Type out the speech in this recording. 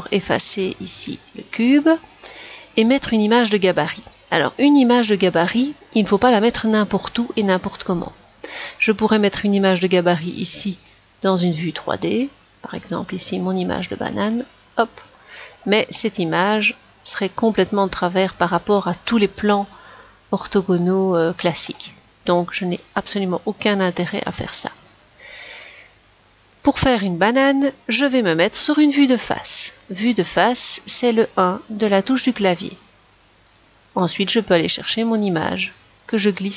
effacer ici le cube et mettre une image de gabarit. Alors une image de gabarit, il ne faut pas la mettre n'importe où et n'importe comment. Je pourrais mettre une image de gabarit ici dans une vue 3D, par exemple ici mon image de banane, hop, mais cette image serait complètement de travers par rapport à tous les plans orthogonaux classiques. Donc je n'ai absolument aucun intérêt à faire ça. Pour faire une banane, je vais me mettre sur une vue de face. Vue de face, c'est le 1 de la touche du clavier. Ensuite, je peux aller chercher mon image que je glisse